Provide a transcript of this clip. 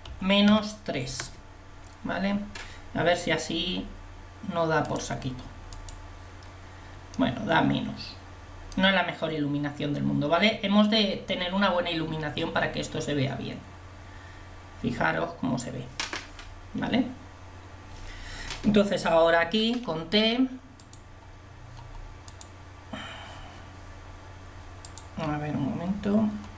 menos 3, ¿vale? A ver si así no da por saquito. Bueno, da menos. No es la mejor iluminación del mundo, ¿vale? Hemos de tener una buena iluminación para que esto se vea bien. Fijaros cómo se ve, ¿vale? Entonces ahora aquí con T, a ver un momento,